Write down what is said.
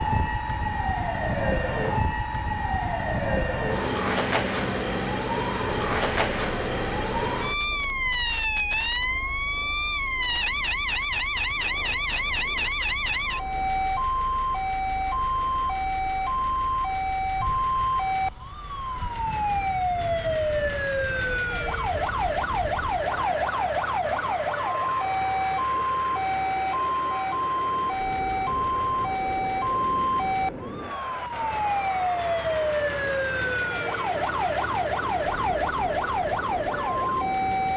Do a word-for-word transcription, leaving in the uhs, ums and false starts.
(no speech)